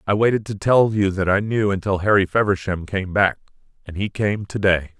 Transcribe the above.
I waited to tell you that I knew until Harry Feversham came back, and he came today.